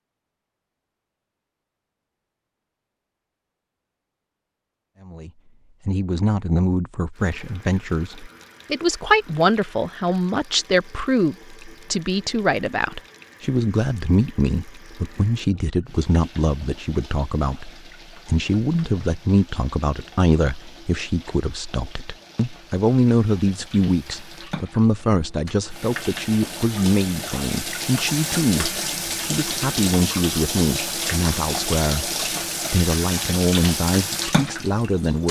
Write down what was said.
family, and he was not in the mood for fresh adventures. It was quite wonderful how much there proved to be to write about. She was glad to meet me, but when she did, it was not love that she would talk about, and she wouldn't have let me talk about it either if she could have stopped it. I've only known her these few weeks, but from the first I just felt that she was made for me, and she too. She was happy when she was with me, and that I'll swear. There's a light in a woman's eyes that speaks louder than words.